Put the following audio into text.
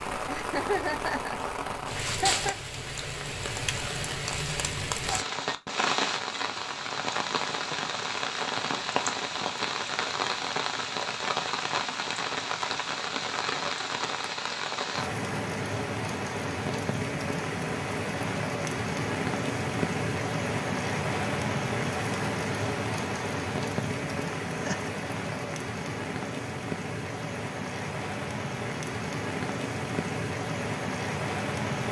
(no speech)